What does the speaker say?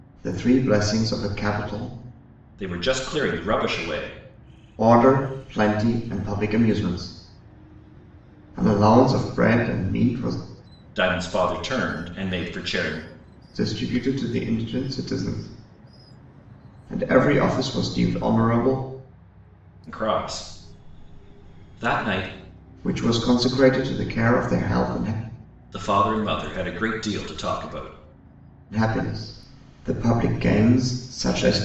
The 3 blessings of the capital. They were just clearing the rubbish away. Order, plenty, and public amusements. An allowance of bread and meat was... Diamond's father turned and made for charity. Distributed to the indigent citizens. And every office was deemed honorable and cross. That night, which was consecrated to the care of their health and the father and mother had a great deal to talk about. Happiness. The public games, such as